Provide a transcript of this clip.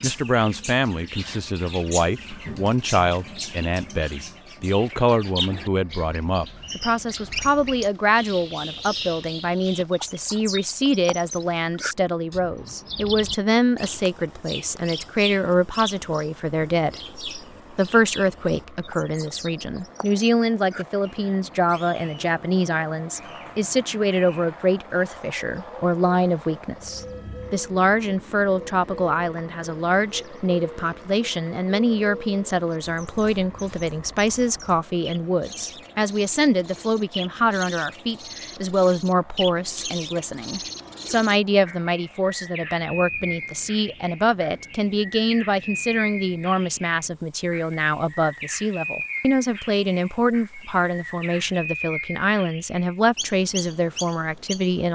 Mr. Brown's family consisted of a wife, one child, and Aunt Betty, the old colored woman who had brought him up. The process was probably a gradual one of upbuilding by means of which the sea receded as the land steadily rose. It was to them a sacred place and its crater a repository for their dead. The first earthquake occurred in this region. New Zealand, like the Philippines, Java, and the Japanese islands, is situated over a great earth fissure, or line of weakness. This large and fertile tropical island has a large native population, and many European settlers are employed in cultivating spices, coffee, and woods. As we ascended, the flow became hotter under our feet, as well as more porous and glistening. Some idea of the mighty forces that have been at work beneath the sea and above it can be gained by considering the enormous mass of material now above the sea level. Volcanoes have played an important part in the formation of the Philippine Islands and have left traces of their former activity in